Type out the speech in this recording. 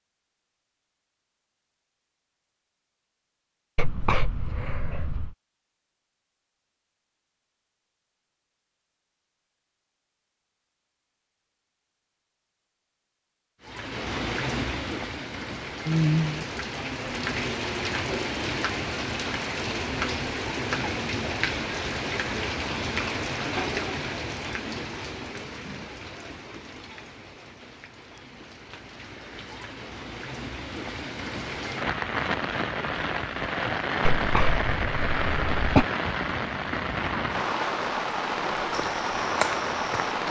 (no speech)